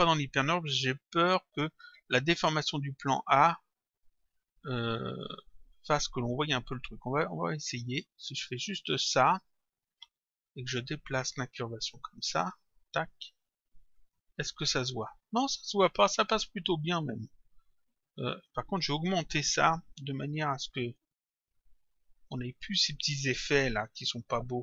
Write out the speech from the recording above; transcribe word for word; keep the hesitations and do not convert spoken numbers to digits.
pas dans l'hypernorme, j'ai peur que la déformation du plan A euh, fasse que l'on voie un peu le truc. On va, on va essayer. Si je fais juste ça, et que je déplace l'incurvation comme ça, tac, est-ce que ça se voit? Non, ça se voit pas, ça passe plutôt bien même. Euh, par contre, je vais augmenter ça de manière à ce que on ait plus ces petits effets là qui sont pas beaux.